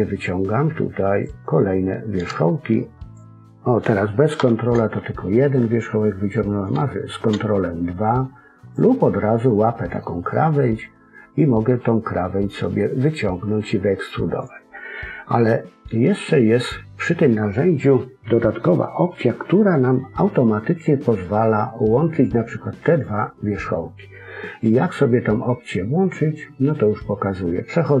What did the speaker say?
Wyciągam tutaj kolejne wierzchołki. O, teraz bez kontrola to tylko jeden wierzchołek wyciągnąłem, a z kontrolem 2 lub od razu łapę taką krawędź i mogę tą krawędź sobie wyciągnąć i wyekstrudować. Ale jeszcze jest przy tym narzędziu dodatkowa opcja, która nam automatycznie pozwala łączyć na przykład te dwa wierzchołki. I jak sobie tą opcję włączyć, no to już pokazuję. Przechodzę